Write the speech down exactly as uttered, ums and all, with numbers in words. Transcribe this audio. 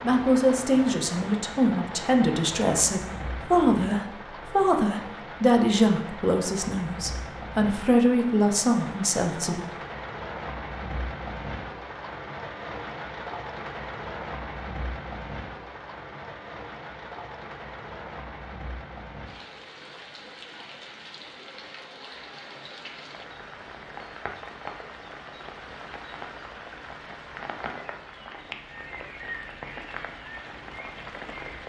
Mademoiselle Stangerson in a tone of tender distress said, "Father, father." Daddy Jacques blows his nose, and Frederic Larsan himself too.